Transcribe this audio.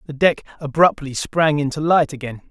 The deck abruptly sprang into light again.